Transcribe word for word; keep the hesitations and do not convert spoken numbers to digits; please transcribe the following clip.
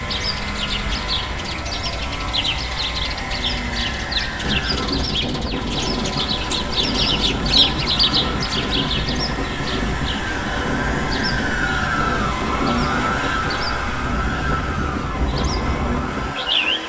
(no speech)